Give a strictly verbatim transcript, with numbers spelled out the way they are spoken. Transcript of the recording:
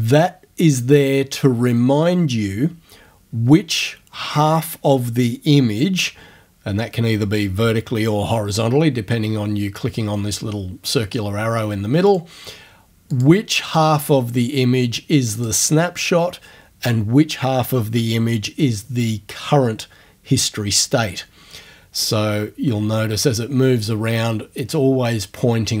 That is there to remind you which half of the image, and that can either be vertically or horizontally, depending on you clicking on this little circular arrow in the middle, which half of the image is the snapshot and which half of the image is the current history state. So you'll notice as it moves around, it's always pointing